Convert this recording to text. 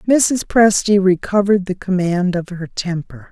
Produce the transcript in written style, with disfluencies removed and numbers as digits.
Mrs. Presti recovered the command of her temper.